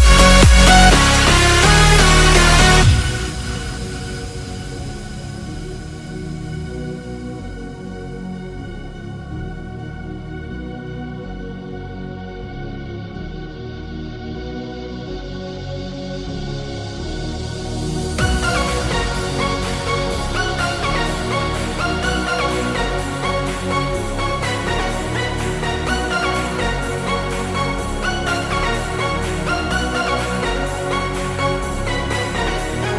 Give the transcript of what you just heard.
(no speech)